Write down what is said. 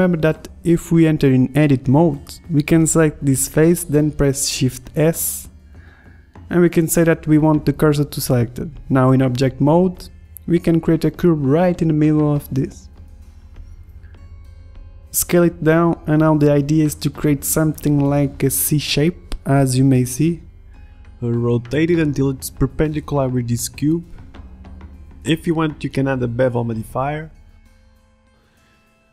Remember that if we enter in edit mode, we can select this face, then press Shift S, and we can say that we want the cursor to select it. Now in object mode, we can create a curve right in the middle of this. Scale it down, and now the idea is to create something like a C shape, as you may see. Rotate it until it's perpendicular with this cube. If you want, you can add a bevel modifier.